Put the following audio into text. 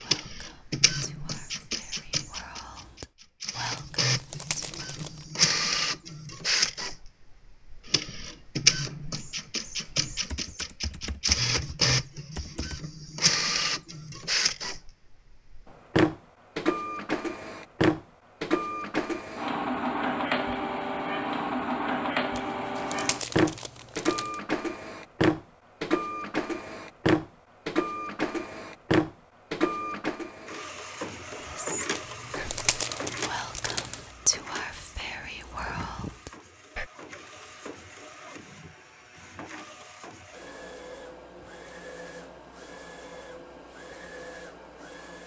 to our fairy world. Welcome to our fairy world.